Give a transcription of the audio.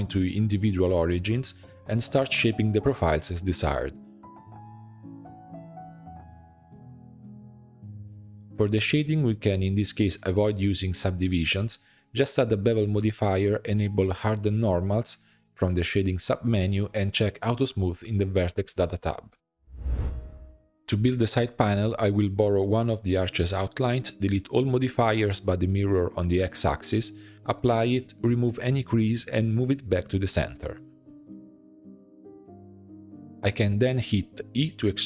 to individual origins and start shaping the profiles as desired. For the shading, we can in this case avoid using subdivisions, just add a bevel modifier, enable harden normals from the shading submenu and check auto smooth in the vertex data tab. To build the side panel, I will borrow one of the arch's outlines, delete all modifiers but the mirror on the x-axis, apply it, remove any crease and move it back to the center. I can then hit E to